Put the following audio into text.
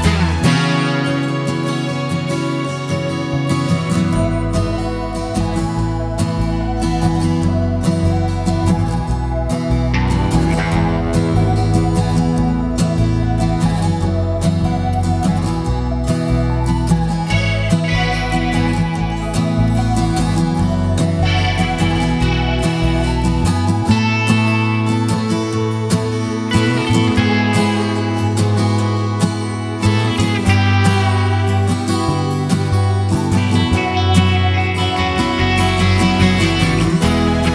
(no speech)